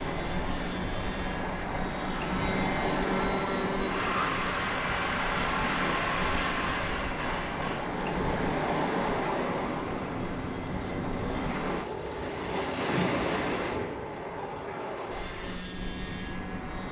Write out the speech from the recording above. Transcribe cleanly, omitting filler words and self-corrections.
(no speech)